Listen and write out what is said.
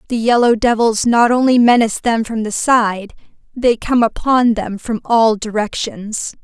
The yellow devils not only menace them from the side, they come upon them from all directions.